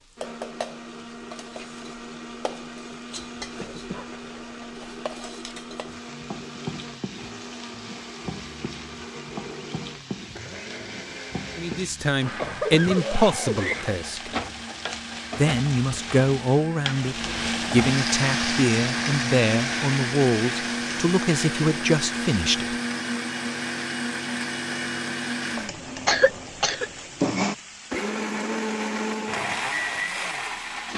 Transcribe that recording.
This time, an impossible task. Then you must go all round it, giving a tap here and there on the walls to look as if you had just finished it.